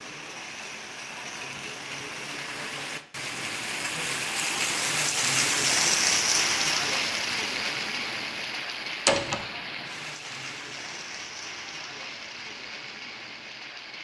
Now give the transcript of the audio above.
(no speech)